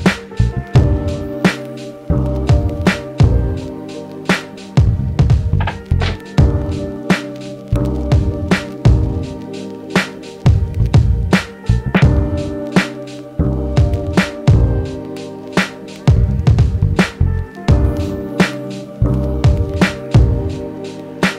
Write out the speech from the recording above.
(no speech)